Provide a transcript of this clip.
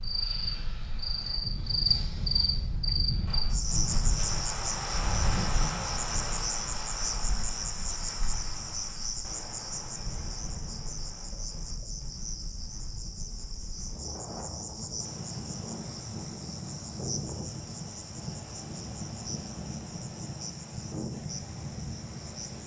(no speech)